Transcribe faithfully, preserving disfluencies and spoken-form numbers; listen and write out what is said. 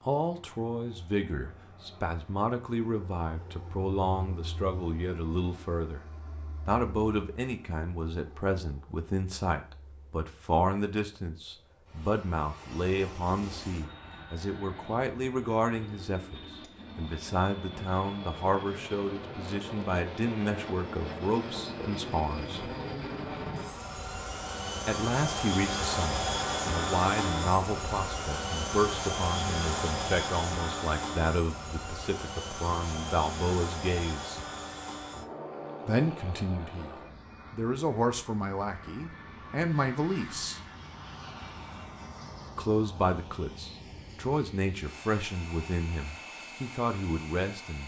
All Troy's vigor spasmodically revived to prolong the struggle yet a little further. Not a boat of any kind was at present within sight, but far in the distance Budmouth lay upon the sea, as it were quietly regarding his efforts, and beside the town the harbor showed its position by a dim meshwork of ropes and spars. At last he reached the summit, and a wide and novel prospect burst upon him with an effect almost like that of the Pacific upon Balboa's gaze. "Then," continued he, "there is a horse for my lackey, and my valise." Close by the cliffs, Troy's nature freshened within him. He thought he would rest and